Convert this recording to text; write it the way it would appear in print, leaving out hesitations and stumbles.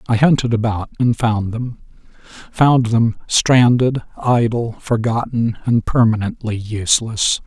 I hunted about and found them. Found them stranded, idle, forgotten, and permanently useless.